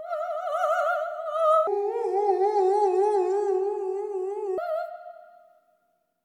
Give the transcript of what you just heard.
(no speech)